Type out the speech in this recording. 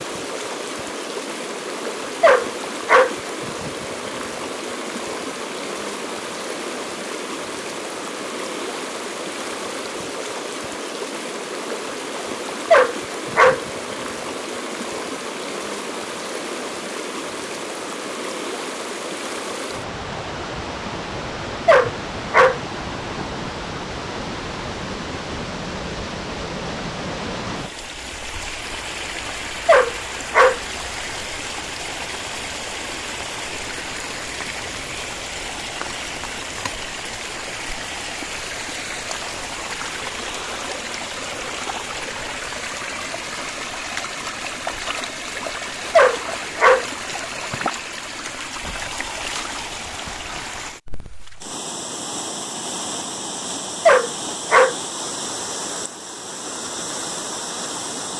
(no speech)